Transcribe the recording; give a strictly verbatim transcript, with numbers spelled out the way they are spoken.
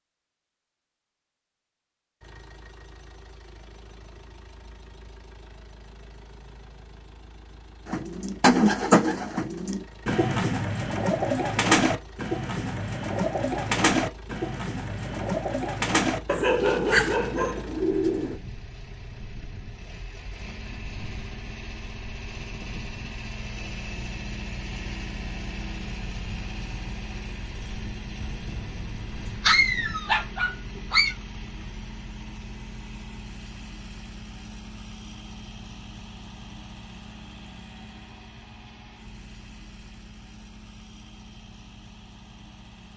(no speech)